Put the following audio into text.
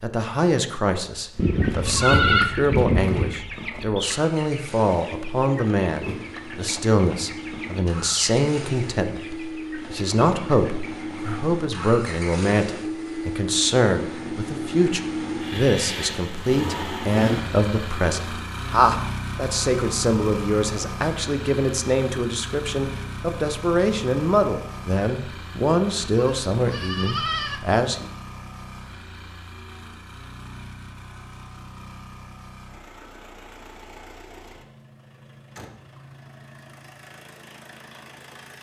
At the highest crisis of some incurable anguish, there will suddenly fall upon the man the stillness of an insane contentment. It is not hope, for hope is broken and romantic and concerned with the future. This is complete and of the present. Ah, that sacred symbol of yours has actually given its name to a description of desperation and muddle. Then, one still summer evening, as